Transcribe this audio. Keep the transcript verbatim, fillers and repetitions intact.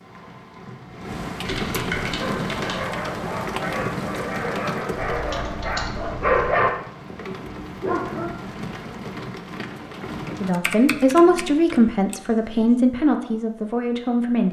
The dolphin is almost a recompense for the pains and penalties of the voyage home from India.